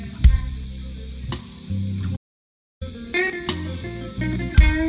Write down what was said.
(no speech)